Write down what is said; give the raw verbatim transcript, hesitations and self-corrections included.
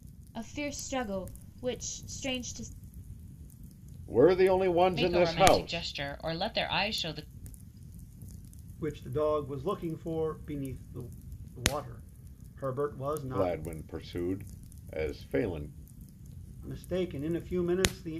A fierce struggle, which, strange to... We're the only ones Make in this house. Make a romantic gesture, or let their eyes show the... Which the dog was looking for beneath the, the water. Herbert was not... Gladwin pursued, as Phelan... mistaken. In a few minutes, the